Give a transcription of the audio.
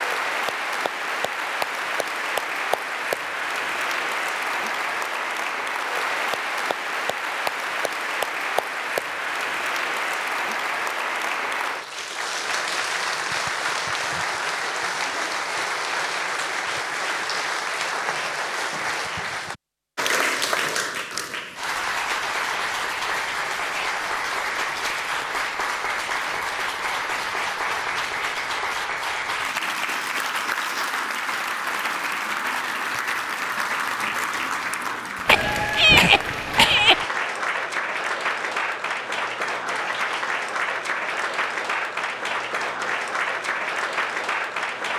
(no speech)